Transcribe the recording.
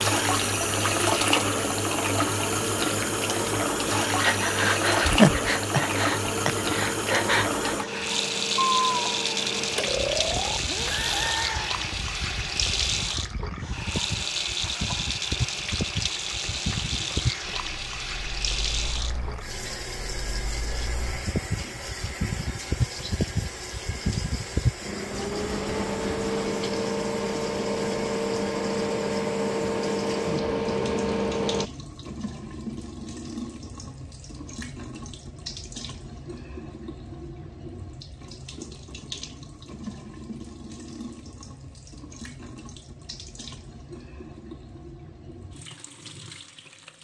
(no speech)